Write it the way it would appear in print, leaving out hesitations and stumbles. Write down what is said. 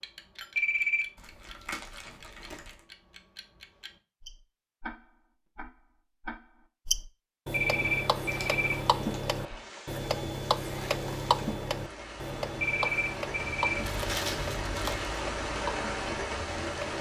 (no speech)